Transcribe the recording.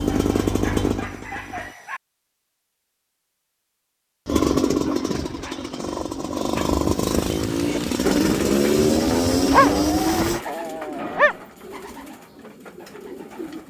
(no speech)